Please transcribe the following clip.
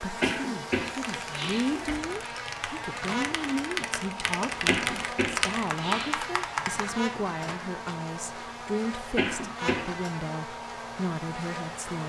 Mrs. McGuire, her eyes remained fixed out the window, nodded her head slowly.